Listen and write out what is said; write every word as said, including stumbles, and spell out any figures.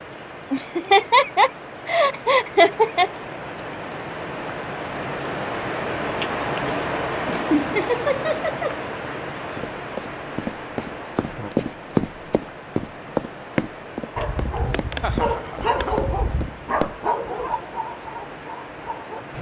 (no speech)